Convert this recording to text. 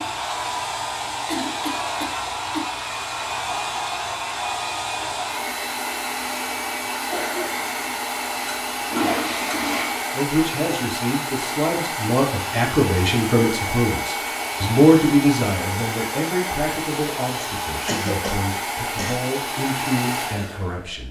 Which has received the slightest mark of approbation from its opponents, is more to be desired than that every practicable obstacle should be put to fall, intrigue, and corruption.